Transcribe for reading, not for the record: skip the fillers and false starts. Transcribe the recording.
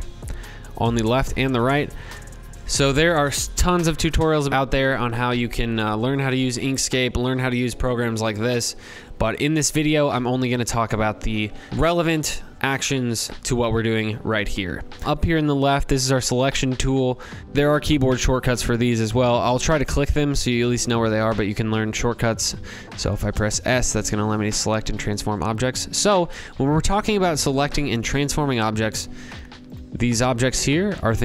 on the left and the right. So there are tons of tutorials out there on how you can learn how to use Inkscape, learn how to use programs like this. But in this video, I'm only going to talk about the relevant actions to what we're doing right here. Up here in the left, this is our selection tool. There are keyboard shortcuts for these as well. I'll try to click them so you at least know where they are, but you can learn shortcuts. So if I press S, that's going to allow me to select and transform objects. So when we're talking about selecting and transforming objects, these objects here are things